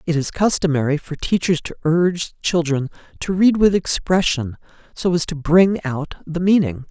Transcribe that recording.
It is customary for teachers to urge children to read with expression so as to bring out the meaning.